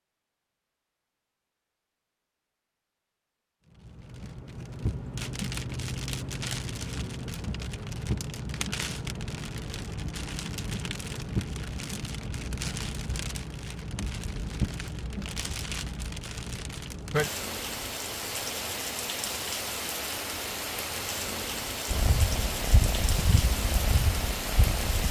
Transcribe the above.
Good.